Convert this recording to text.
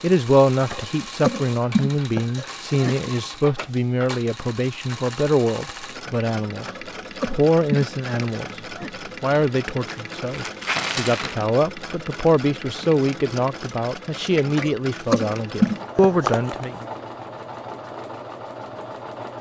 It is well enough to heap suffering on human beings, seeing it is supposed to be merely a probation for a better world. But animals, poor innocent animals, why are they tortured so? We got the cow up, but the poor beast was so weak and knocked about that she immediately fell down again. Too overdone to make